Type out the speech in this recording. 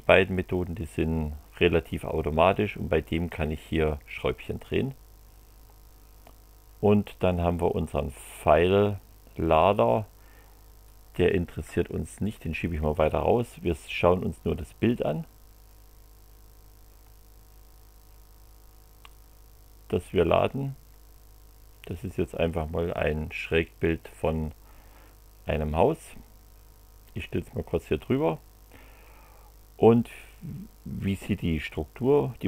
Beiden Methoden, die sind relativ automatisch und bei dem kann ich hier Schräubchen drehen. Und dann haben wir unseren Pfeillader. Der interessiert uns nicht, den schiebe ich mal weiter raus. Wir schauen uns nur das Bild an, das wir laden. Das ist jetzt einfach mal ein Schrägbild von einem Haus. Ich stelle es mal kurz hier drüber. Und wie sieht die Struktur, die